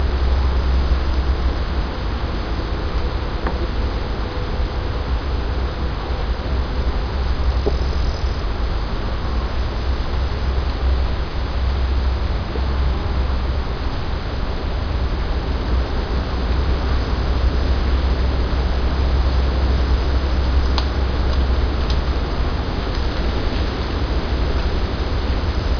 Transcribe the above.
(no speech)